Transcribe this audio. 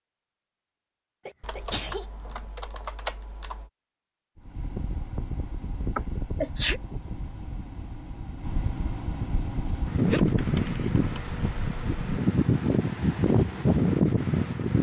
(no speech)